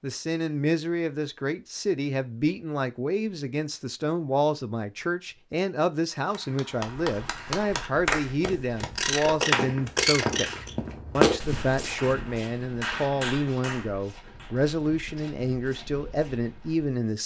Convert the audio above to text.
The sin and misery of this great city have beaten like waves against the stone walls of my church and of this house in which I live, and I have hardly heeded them. The walls have been so thick. Much the fat short man and the tall lean one go, resolution and anger still evident even in the